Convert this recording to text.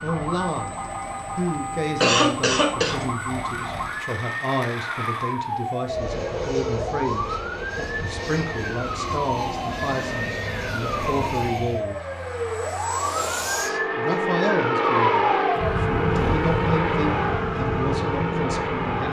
Lower. Who gaze around those forbidden beauties shall have eyes for the dainty devices of the golden frames that sprinkle like stars the hyacinths on the porphyry walls. Raphael has been there, for did he not paint thee, and was he not consequently